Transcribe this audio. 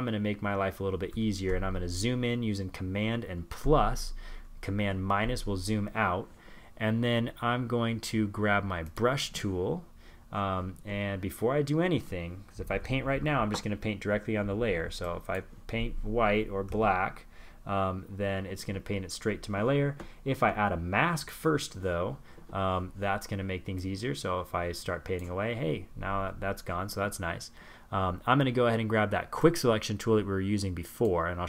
I'm going to make my life a little bit easier, and I'm going to zoom in using Command and plus. Command minus will zoom out, and then I'm going to grab my brush tool, and before I do anything, because if I paint right now, I'm just going to paint directly on the layer. So if I paint white or black, then it's going to paint it straight to my layer. If I add a mask first though, that's going to make things easier. So if I start painting away, hey, now that's gone, so that's nice. I'm going to go ahead and grab that quick selection tool that we were using before, and I'll